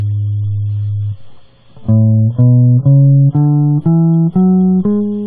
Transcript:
(no speech)